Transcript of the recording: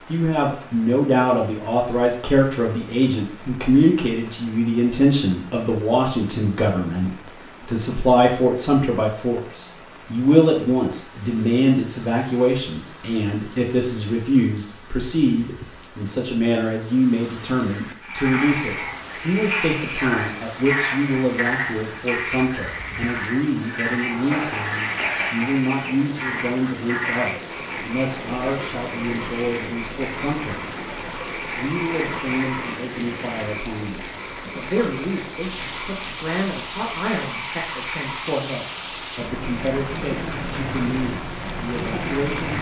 You have no doubt of the authorized character of the agent who communicated to you the intention of the Washington government to supply Fort Sumter by force. You will at once demand its evacuation, and, if this is refused, proceed in such a manner as you may determine to reduce it. You will state the time at which you will evacuate Fort Sumter, and agree that in the meantime you will not use your guns against us, unless ours shall be employed against Fort Sumter. We will abstain from opening fire upon you. At the very least, they should put the brand of hot iron on Texas Kent's forehead. Of the Confederate States to command the evacuation